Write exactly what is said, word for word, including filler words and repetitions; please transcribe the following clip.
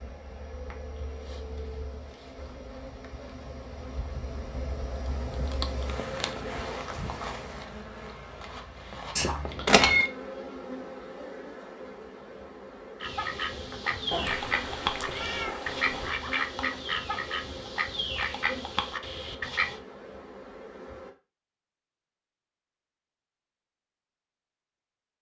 (no speech)